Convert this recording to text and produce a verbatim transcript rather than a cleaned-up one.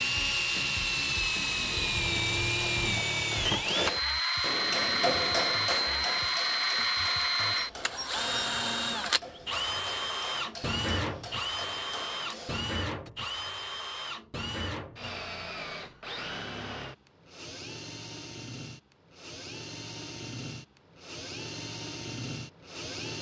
(no speech)